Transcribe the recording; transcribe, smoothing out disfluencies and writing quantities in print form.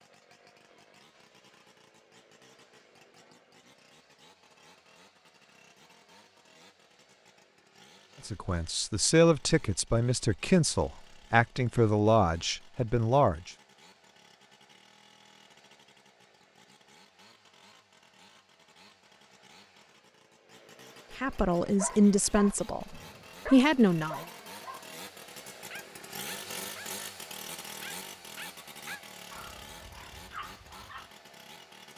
Consequence. The sale of tickets by Mr. Kinsel, acting for the lodge, had been large. Capital is indispensable. He had no knowledge.